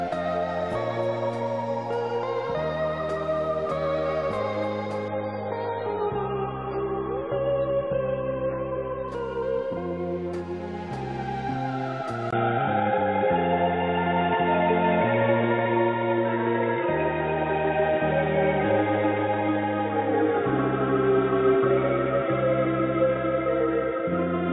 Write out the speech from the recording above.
(no speech)